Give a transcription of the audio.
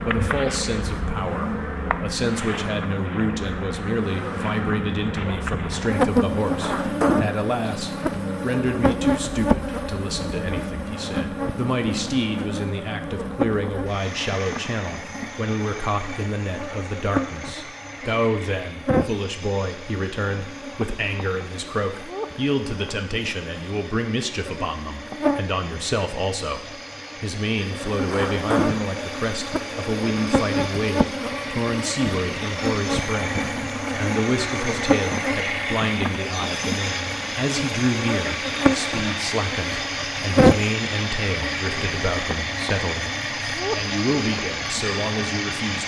but a false sense of power, a sense which had no root and was merely vibrated into me from the strength of the horse, had, alas, rendered me too stupid to listen to anything he said. The mighty steed was in the act of clearing a wide, shallow channel when we were caught in the net of the darkness. "Go, then, foolish boy," he returned, with anger in his croak. "Yield to the temptation, and you will bring mischief upon them, and on yourself also." His mane flowed away behind him like the crest of a wind-fighting wave, torn seaward in hoary spray, and the whisk of his tail kept blinding the eye of the man. As he drew near, his speed slackened, and his mane and tail drifted about him, settling. "And you will be dead so long as you refuse